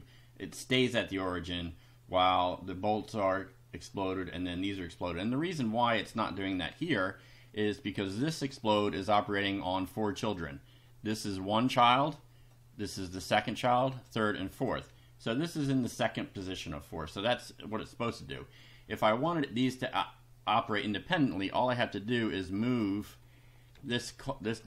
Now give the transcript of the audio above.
it stays at the origin while the bolts are exploded and then these are exploded. And the reason why it's not doing that here is because this explode is operating on 4 children. This is 1 child, this is the 2nd child, 3rd, and 4th. So this is in the 2nd position of 4. So that's what it's supposed to do. If I wanted these to operate independently, all I have to do is move this